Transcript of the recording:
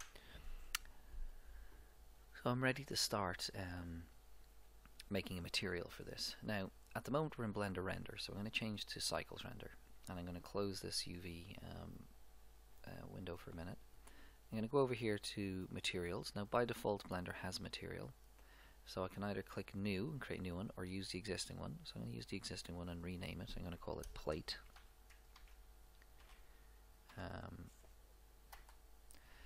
So I'm ready to start making a material for this. Now at the moment we're in Blender Render, so I'm going to change to Cycles Render, and I'm going to close this UV window for a minute. I'm going to go over here to Materials. Now by default Blender has material, so I can either click New and create a new one or use the existing one. So I'm going to use the existing one and rename it. I'm going to call it Plate.